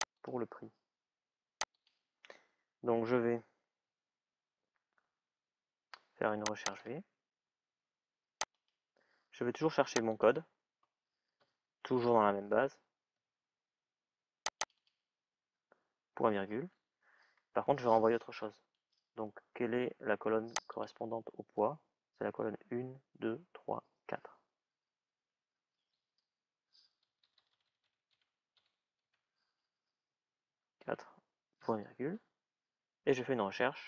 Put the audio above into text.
pour le prix. Donc je vais faire une recherche V. Je vais toujours chercher mon code, toujours dans la même base, point virgule. Par contre, je vais renvoyer autre chose. Donc, quelle est la colonne correspondante au poids? C'est la colonne 1, 2, 3, 4. Point virgule. Et je fais une recherche